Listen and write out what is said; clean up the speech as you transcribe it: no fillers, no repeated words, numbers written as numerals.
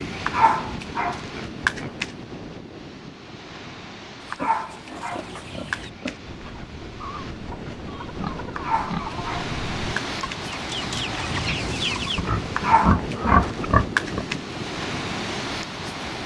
(no speech)